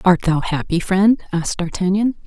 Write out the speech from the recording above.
"Art thou happy, friend?" asked D'Artagnan.